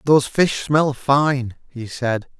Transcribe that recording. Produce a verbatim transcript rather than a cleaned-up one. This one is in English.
"Those fish smell fine," he said.